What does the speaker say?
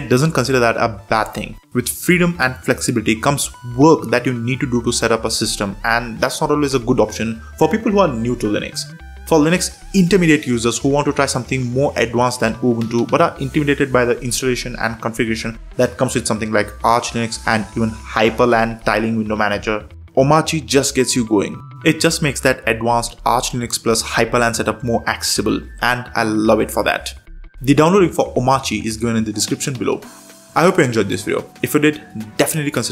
doesn't consider that a bad thing. With freedom and flexibility comes work that you need to do to set up a system, and that's not always a good option for people who are new to Linux. For Linux intermediate users who want to try something more advanced than Ubuntu but are intimidated by the installation and configuration that comes with something like Arch Linux and even Hyperland tiling window manager, Omarchy just gets you going. It just makes that advanced Arch Linux plus Hyperland setup more accessible, and I love it for that. The download link for Omarchy is given in the description below. I hope you enjoyed this video. If you did, definitely consider